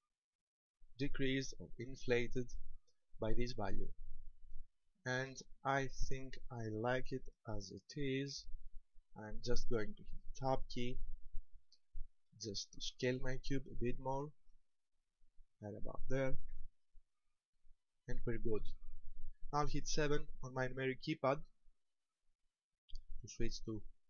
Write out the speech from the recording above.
decreased or inflated by this value, and I think I like it as it is. I'm just going to hit Tab key just to scale my cube a bit more, right about there, and we're good. I'll hit 7 on my numeric keypad to switch to